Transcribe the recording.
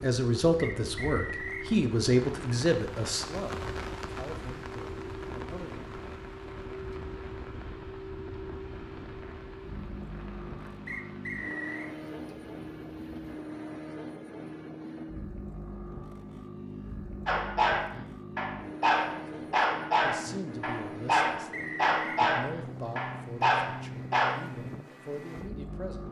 As a result of this work, he was able to exhibit a slug. It seemed to be a listless thing, with no thought for the future, even for the immediate present.